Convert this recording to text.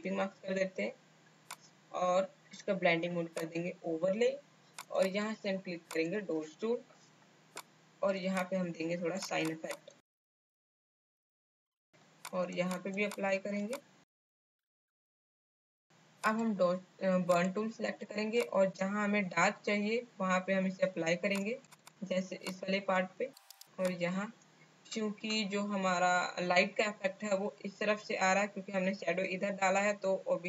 Marks कर देते हैं और इसका ब्लेंडिंग मोड कर देंगे ओवरले और यहाँ से हम क्लिक करेंगे डॉट्स टूल और यहाँ पे हम देंगे थोड़ा साइन इफेक्ट और यहाँ पे भी अप्लाई करेंगे। अब हम बर्न टूल सेलेक्ट करेंगे और जहाँ हमें डार्क चाहिए वहाँ पे हम इसे अप्लाई करेंगे, जैसे इस वाले पार्ट पे। और यहाँ क्योंकि जो हमारा लाइट का इफेक्ट है वो इस तरफ से आ रहा है क्योंकि हमने शैडो इधर डाला है, तो